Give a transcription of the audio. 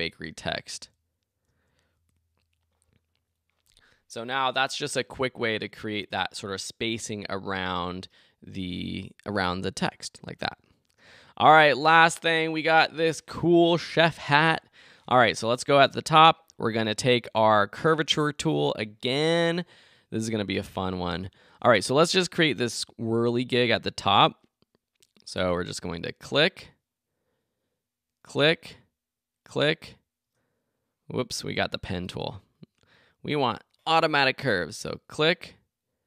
bakery text. So now that's just a quick way to create that sort of spacing around the text like that. All right, last thing, we got this cool chef hat. All right, so let's go at the top. We're going to take our curvature tool again. This is going to be a fun one. All right, so let's just create this whirligig at the top. So we're just going to click, click, click. Whoops, we got the pen tool. We want automatic curves. So click,